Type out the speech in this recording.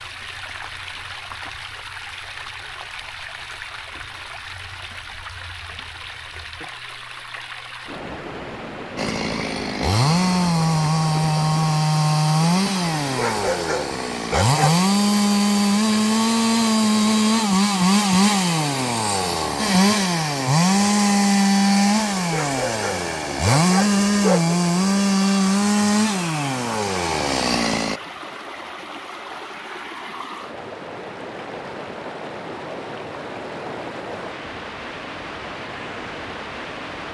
(no speech)